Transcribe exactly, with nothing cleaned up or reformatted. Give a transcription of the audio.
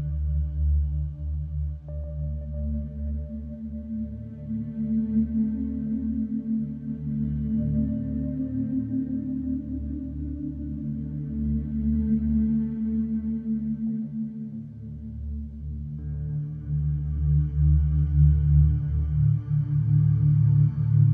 (no speech)